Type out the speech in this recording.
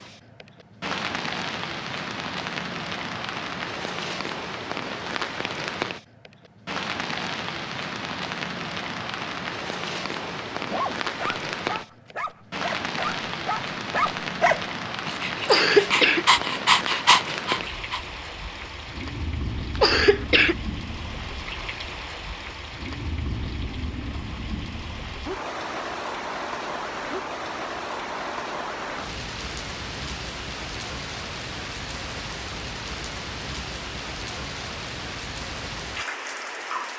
(no speech)